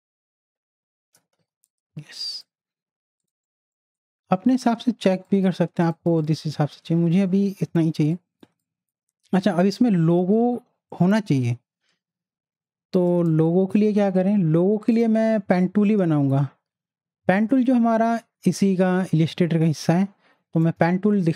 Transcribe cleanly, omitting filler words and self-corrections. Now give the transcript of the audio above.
Yes, अपने हिसाब से चेक भी कर सकते हैं, आपको जिस हिसाब से चाहिए। मुझे अभी इतना ही चाहिए। अच्छा, अब इसमें लोगो होना चाहिए, तो लोगो के लिए क्या करें? लोगो के लिए मैं पेन टूल ही बनाऊंगा। पेन टूल जो हमारा इसी का इलिस्ट्रेटर का हिस्सा है, तो मैं पेन टूल